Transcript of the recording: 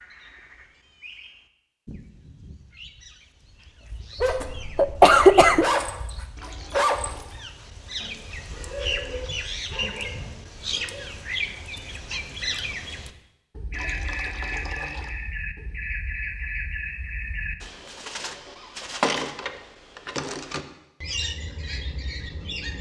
(no speech)